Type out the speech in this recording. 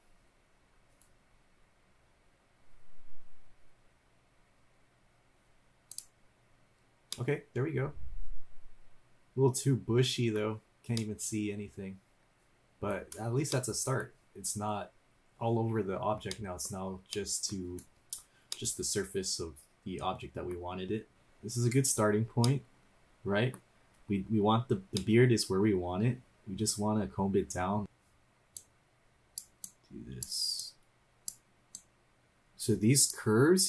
Okay, there we go. A little too bushy though. Can't even see anything. But at least that's a start. It's not all over the object now. It's now just the surface of the object that we wanted it. This is a good starting point, right? We want the beard is where we want it. We just want to comb it down. Do this. So these curves